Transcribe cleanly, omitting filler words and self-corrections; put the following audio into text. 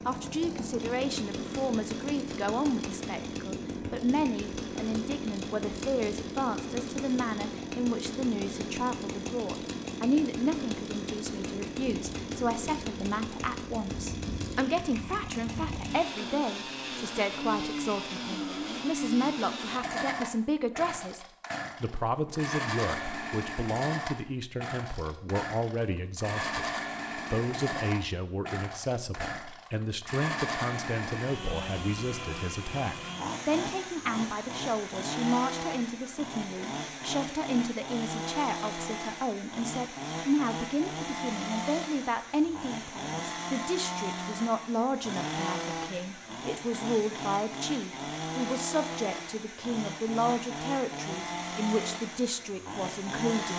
After due consideration the performers agreed to go on with the spectacle, but many and indignant were the theories advanced as to the manner in which the news had travelled abroad. I knew that nothing could induce me to refuse, so I settled the matter at once. "I'm getting fatter and fatter every day," she said quite exultantly. "Mrs. Medlock will have to get me some bigger dresses." The provinces of Europe, which belonged to the Eastern Emperor, were already exhausted. Those of Asia were inaccessible, and the strength of Constantinople had resisted his attack. Then taking Anne by the shoulders, she marched her into the sitting room, shoved her into the easy chair opposite her own, and said, "Now begin at the beginning and don't leave out any details." The district was not large enough to have a king. It was ruled by a chief, who was subject to the king of the larger territory in which the district was included.